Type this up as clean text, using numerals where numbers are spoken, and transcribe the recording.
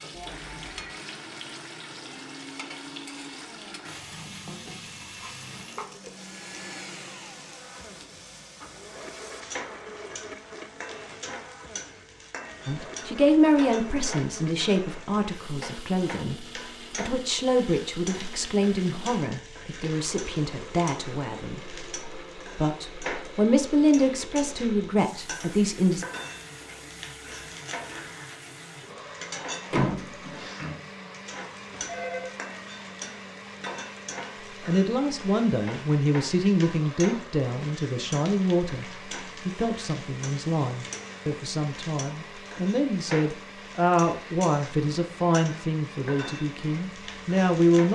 She gave Marianne presents in the shape of articles of clothing, at which Slowbridge would have exclaimed in horror if the recipient had dared to wear them. But when Miss Belinda expressed her regret at these And at last one day, when he was sitting looking deep down into the shining water, he felt something on his line for some time, and then he said, "Ah, wife, it is a fine thing for thee to be king. Now we will not